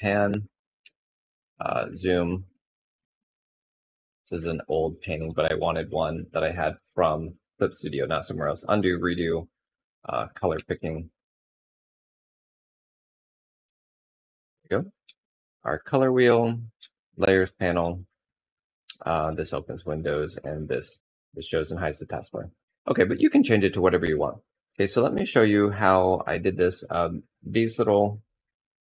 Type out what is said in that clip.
pan, zoom. This is an old painting, but I wanted one that I had from Clip Studio, not somewhere else. Undo, redo, color picking. There we go. Our color wheel, layers panel. This opens windows, and this shows and hides the taskbar. Okay, but you can change it to whatever you want. Okay, so let me show you how I did this. These little